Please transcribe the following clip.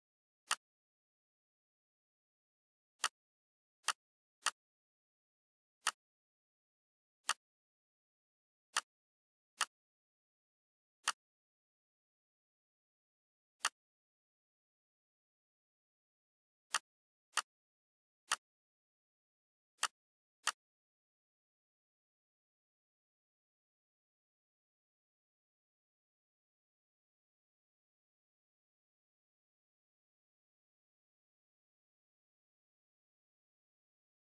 (no speech)